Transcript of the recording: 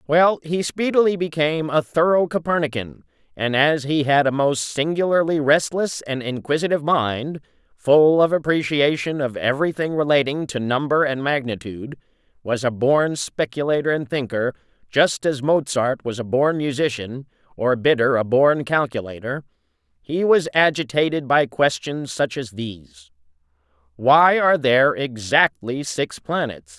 Well, he speedily became a thorough Copernican, and as he had a most singularly restless and inquisitive mind, full of appreciation of everything relating to number and magnitude, was a born speculator and thinker, just as Mozart was a born musician, or Bidder a born calculator, he was agitated by questions such as these. Why are there exactly 6 planets?